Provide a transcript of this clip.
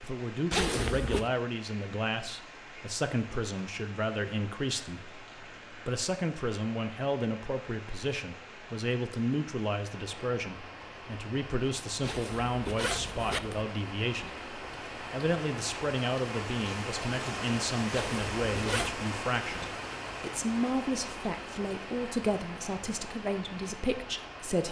If it were due to irregularities in the glass, a second prism should rather increase them. But a second prism, when held in appropriate position, was able to neutralize the dispersion and to reproduce the simple round white spot without deviation. Evidently, the spreading out of the beam was connected in some definite way with each refraction. "Its marvellous effect lay altogether in its artistic arrangement as a picture," said